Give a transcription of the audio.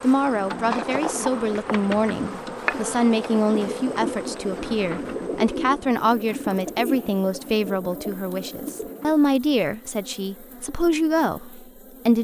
Tomorrow brought a very sober-looking morning, the sun making only a few efforts to appear, and Catherine augured from it everything most favorable to her wishes. "Well, my dear," said she, "suppose you go."